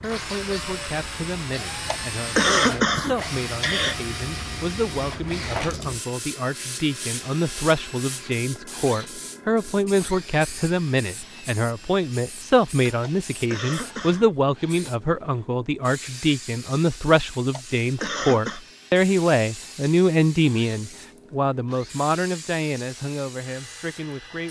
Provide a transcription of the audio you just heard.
Her appointments were kept to the minute, and her appointment, self-made on this occasion, was the welcoming of her uncle, the Archdeacon, on the threshold of Jane's court. Her appointments were kept to the minute, and her appointment, self-made on this occasion, was the welcoming of her uncle, the Archdeacon, on the threshold of Jane's court. There he lay, a new Endymion, while the most modern of Dianas hung over him, stricken with great